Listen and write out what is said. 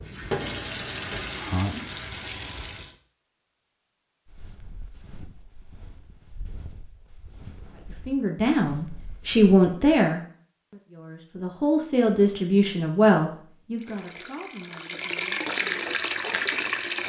はい。Finger down. She won't there. With yours for the wholesale distribution of wealth, you've got a problem, my little girl.